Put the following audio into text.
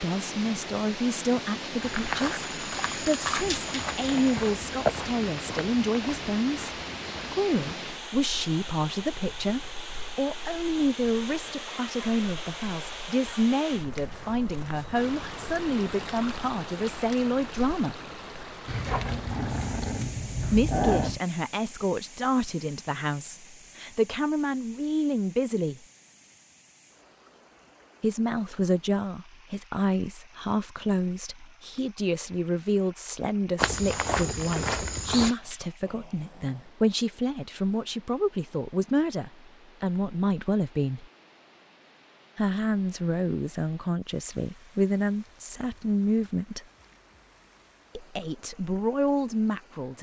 Does Miss Dorothy still act for the pictures? Does Chris, the amiable Scots terrier, still enjoy his friends? Cora, was she part of the picture? Or only the aristocratic owner of the house, dismayed at finding her home suddenly become part of a celluloid drama? Miss Gish and her escort darted into the house, the cameraman reeling busily. His mouth was ajar, his eyes half closed, hideously revealed slender slits of white. She must have forgotten it then, when she fled from what she probably thought was murder, and what might well have been. Her hands rose unconsciously, with an uncertain movement. 8 broiled mackerel